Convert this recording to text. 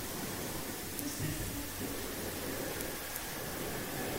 (no speech)